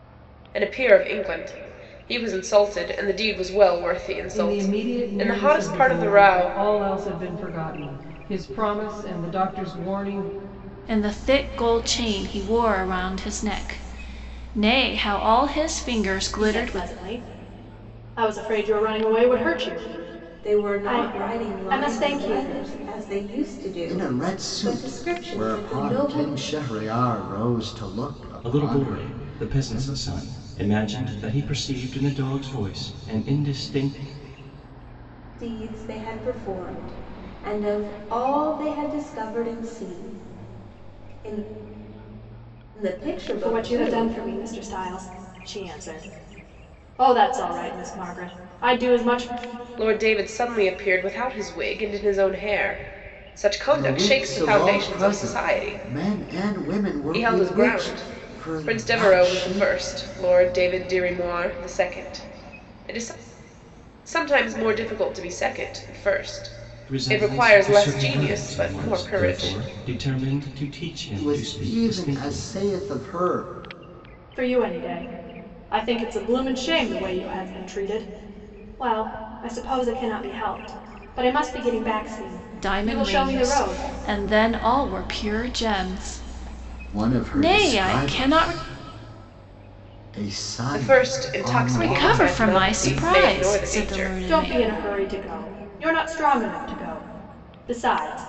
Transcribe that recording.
and a peer of England. He was insulted, and the deed was well worth the insult. In the hottest part of the row, all else had been forgotten. His promise and the doctor's warning, and the thick gold chain he wore around his neck. Nay, how all his fingers glittered with it. I was afraid your running away would hurt you. They were not writing lines as they used to do. In a red suit, whereupon King Shahryar rose to look upon a little boy, the peasant's son, imagined that he perceived in the dog's voice an indistinct deeds they had performed, and of all they had discovered and seen. In the picture book. For what you have done for me, Mr. Styles, she answered. Oh, that's all right, Miss Margaret. I'd do as much. Lord David suddenly appeared without his wig and in his own hair. Such conduct shakes the foundations of society. Men and women were. He held his ground. Prince Devereux was the first, Lord David Dirry Moir the second. It is sometimes more difficult to be second than first. It requires less genius, but more courage. Determined to teach him to speak even as saith of her. For you any day. I think it's a bloomin' shame the way you have been treated. Well, I suppose it cannot be helped, but I must be getting back soon. Diamond rings, show me the road. And then all were pure gems. One of her. Nay, I cannot. A sign. The first intoxicating. Recover from my surprise, said the learned man. Don't be in a hurry to go. You're not strong enough to go. Besides,